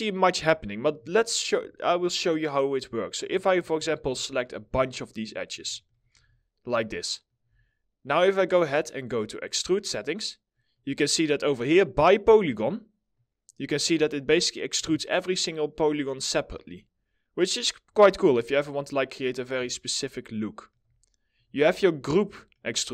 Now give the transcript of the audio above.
see much happening, but I will show you how it works. So if I, for example, select a bunch of these edges, like this. Now if I go ahead and go to extrude settings, you can see that over here by polygon, you can see that it basically extrudes every single polygon separately. Which is quite cool if you ever want to like create a very specific look. You have your group extrude